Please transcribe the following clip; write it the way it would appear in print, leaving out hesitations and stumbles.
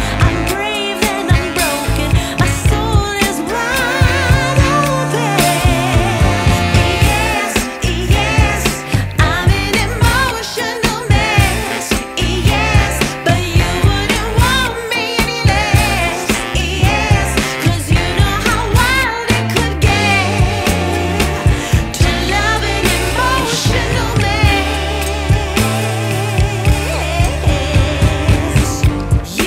(no speech)